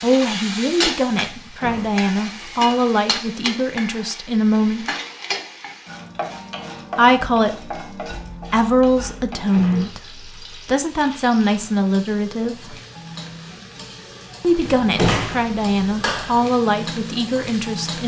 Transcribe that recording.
Oh, have you really begun it? Cried Diana, all alight with eager interest in a moment. I call it Averil's Atonement. Doesn't that sound nice and alliterative? We begun it, cried Diana, all alight with eager interest in